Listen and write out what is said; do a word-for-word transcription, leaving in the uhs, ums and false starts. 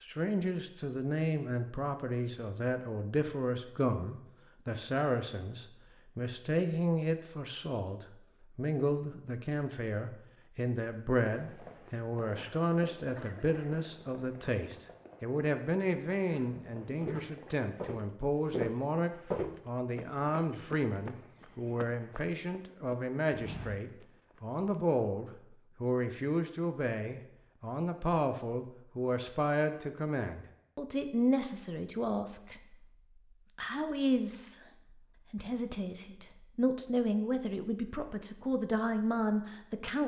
Strangers to the name and properties of that odoriferous gum, the Saracens, mistaking it for salt, mingled the camphire in their bread, and were astonished at the bitterness of the taste. It would have been a vain and dangerous attempt to impose a monarch on the armed freemen, who were impatient of a magistrate; on the bold, who refused to obey; on the powerful, who aspired to command. I thought it necessary to ask, how is... and hesitated, not knowing whether it would be proper to call the dying man the Count